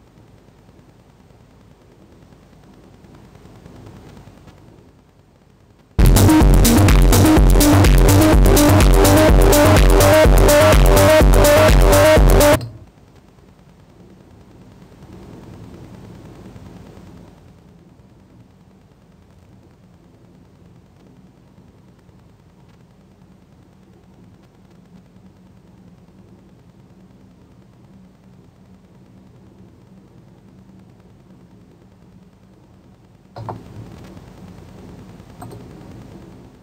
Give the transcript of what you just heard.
(no speech)